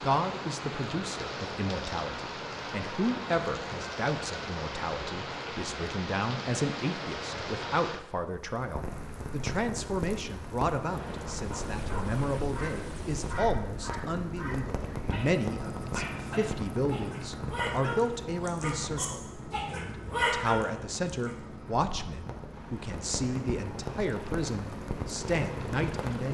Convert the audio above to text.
God is the producer of immortality, and whoever has doubts of immortality is written down as an atheist without farther trial. The transformation brought about since that memorable day is almost unbelievable. Many of its 50 buildings are built around a circle, and in the tower at the center, watchmen who can see the entire prison stand night and day.